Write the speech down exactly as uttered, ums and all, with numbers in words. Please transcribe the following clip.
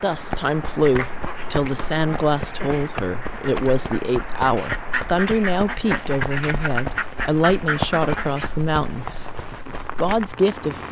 Thus time flew, till the sand-glass told her it was the eighth hour. Thunder now peeped over her head, and lightning shot across the mountains. God's gift of